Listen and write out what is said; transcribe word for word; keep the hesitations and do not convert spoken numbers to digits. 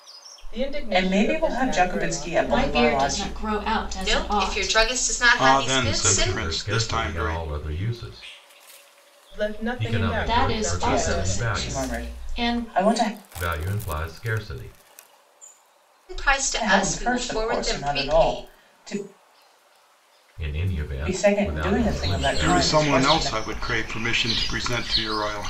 And maybe we'll have Jakubinski at one of our last. My beard does not grow out as it ought. If your druggist does not have these goods, then this time for all other uses. Left nothing in that. That is also a sin. And I want to. Value implies scarcity. Price to us, we will forward them prepaid. To in any event, be second doing a thing of that kind. There is someone else I would crave permission to present to your Royal